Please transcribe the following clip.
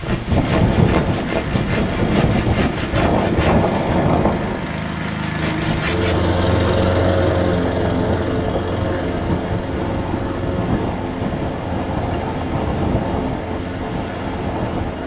(no speech)